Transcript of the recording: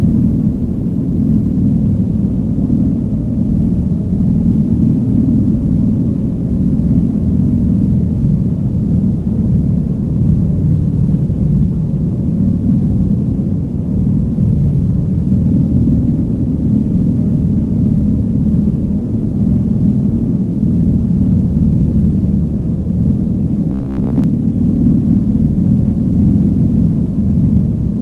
(no speech)